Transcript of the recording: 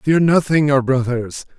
Fear nothing, our brothers.